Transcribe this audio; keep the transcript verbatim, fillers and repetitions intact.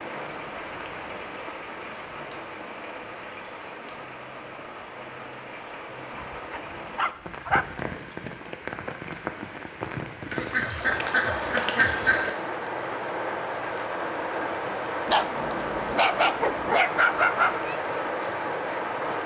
No.